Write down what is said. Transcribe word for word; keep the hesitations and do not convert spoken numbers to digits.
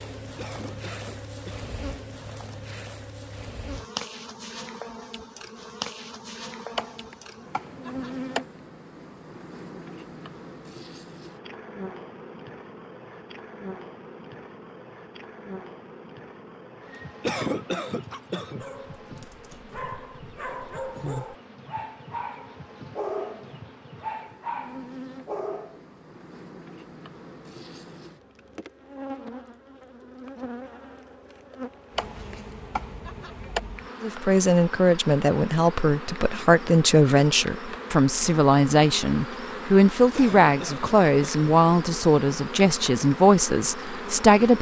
With praise and encouragement that would help her to put heart into a venture. From civilization, who in filthy rags of clothes and wild disorders of gestures and voices staggered